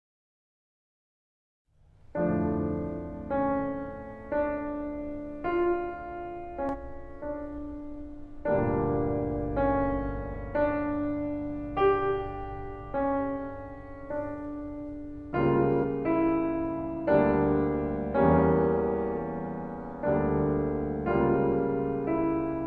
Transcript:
(no speech)